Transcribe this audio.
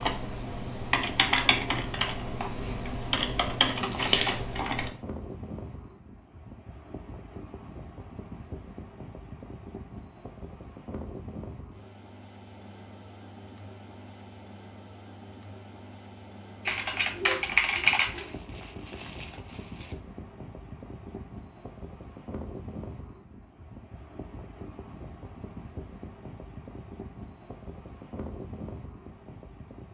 (no speech)